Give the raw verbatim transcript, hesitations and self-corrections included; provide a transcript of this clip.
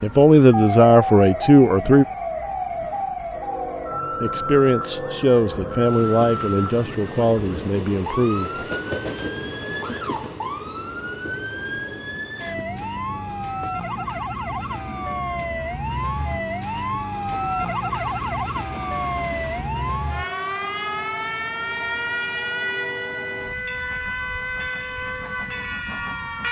If only the desire for a two or three experience shows that family life and industrial qualities may be improved.